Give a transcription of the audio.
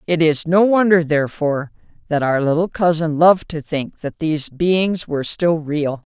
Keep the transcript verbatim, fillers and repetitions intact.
It is no wonder, therefore, that our little cousin loved to think that these beings were still real.